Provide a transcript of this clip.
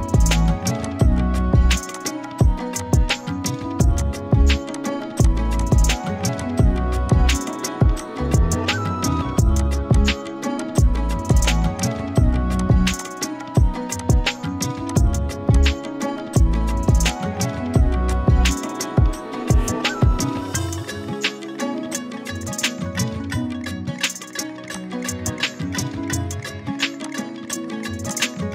(no speech)